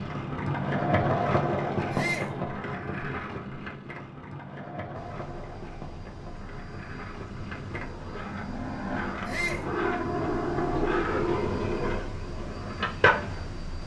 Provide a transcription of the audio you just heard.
(no speech)